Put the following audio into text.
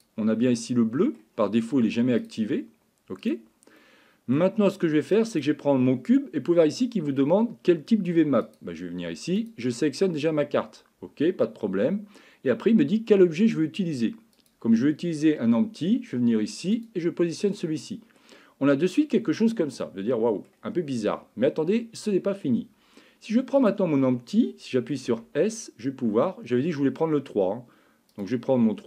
On a bien ici le bleu. Par défaut, il n'est jamais activé. OK. Maintenant, ce que je vais faire, c'est que je vais prendre mon cube et pour voir ici qui vous demande quel type d'UVMap. Je vais venir ici, je sélectionne déjà ma carte. OK, pas de problème. Et après, il me dit quel objet je veux utiliser. Comme je veux utiliser un empty, je vais venir ici et je positionne celui-ci. On a de suite quelque chose comme ça. De dire, waouh, un peu bizarre. Mais attendez, ce n'est pas fini. Si je prends maintenant mon empty, si j'appuie sur S, je vais pouvoir, j'avais dit que je voulais prendre le 3. Donc je vais prendre mon 3.